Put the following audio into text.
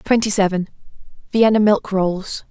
27. Vienna milk rolls.